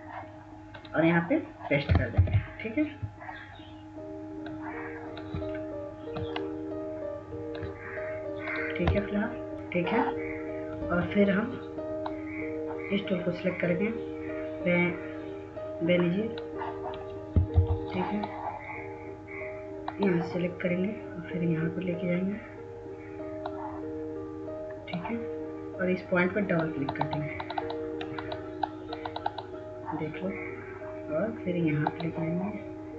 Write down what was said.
और यहाँ पे पेस्ट कर देंगे। ठीक है, ठीक है फिलहाल ठीक है। और फिर हम इस टूल को सिलेक्ट करेंगे, बेनीजी। ठीक है, यहाँ सिलेक्ट करेंगे और फिर यहाँ पर लेके जाएंगे। ठीक है, और इस पॉइंट पर डबल क्लिक कर देंगे, देख लो, और फिर यहाँ पर लेके आएंगे।